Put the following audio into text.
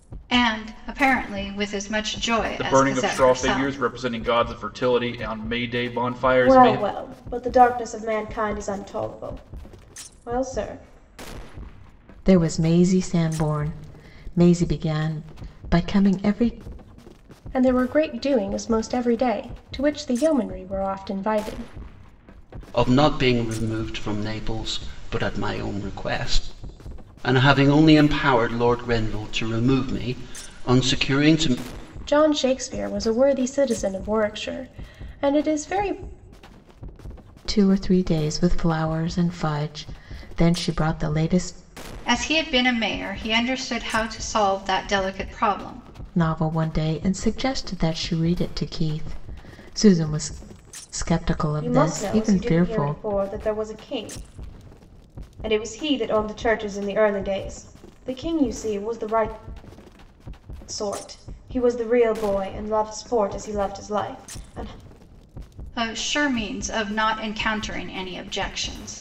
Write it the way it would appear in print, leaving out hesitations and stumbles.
And, apparently, with as much joy the as burning of straw figures representing gods of fertility on May Day bonfires. Well, but the darkness of mankind is intolerable. Well, sir. There was Maisie Sanborn. Maisie began by coming every... And there were great doings most every day, to which the yeomanry were oft invited. Of not being removed from Naples, but at my own request, and having only empowered Lord Grenville to remove me, on securing to... John Shakespeare was a worthy citizen of Warwickshire, and it is very... 2 or 3 days with flowers and fudge, then she brought the latest... As he had been a mayor, he understood how to solve that delicate problem. Novel one day, and suggested that she read it to Keith. Susan was skeptical of this, even fearful. Before that there was a king, and it was he that owned the churches in the early days. The king, you see, was the right sort. He was the real boy, and loved sport as he loved his life. And... a sure means of not encountering any objections.